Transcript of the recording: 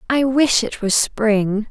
I wish it was spring.